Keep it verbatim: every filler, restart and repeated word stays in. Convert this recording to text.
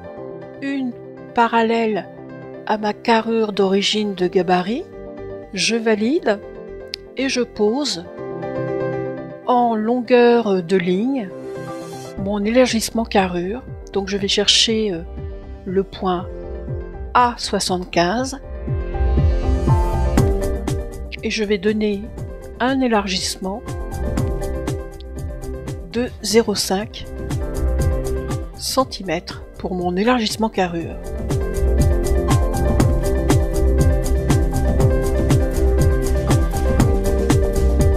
une parallèle à ma carrure d'origine de gabarit, je valide et je pose en longueur de ligne mon élargissement carrure. Donc je vais chercher le point A soixante-quinze et je vais donner un élargissement de zéro virgule cinq centimètres pour mon élargissement carrure.